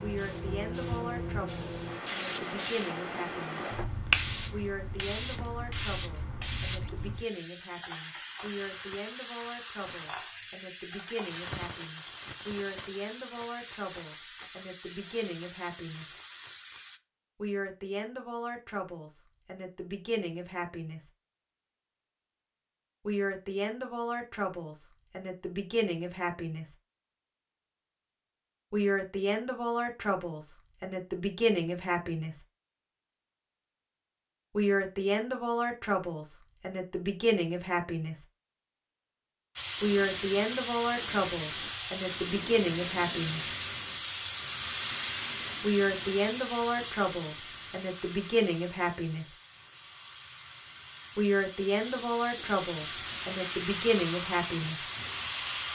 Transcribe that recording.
We are at the end of all our troubles, and at the beginning of happiness. We are at the end of all our troubles, and at the beginning of happiness. We are at the end of all our troubles, and at the beginning of happiness. We are at the end of all our troubles, and at the beginning of happiness. We are at the end of all our troubles, and at the beginning of happiness. We are at the end of all our troubles, and at the beginning of happiness. We are at the end of all our troubles, and at the beginning of happiness. We are at the end of all our troubles, and at the beginning of happiness. We are at the end of all our troubles, and at the beginning of happiness. We are at the end of all our troubles, and at the beginning of happiness. We are at the end of all our troubles, and at the beginning of happiness.